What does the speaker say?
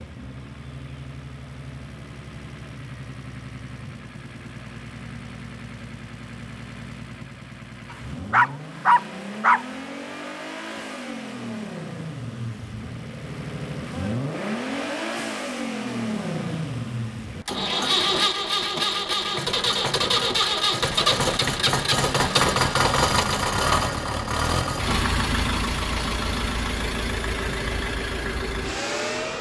(no speech)